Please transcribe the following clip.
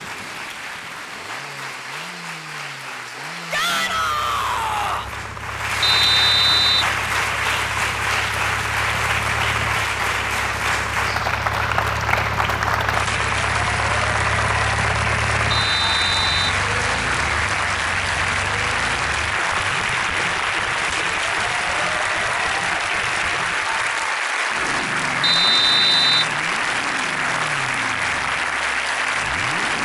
(no speech)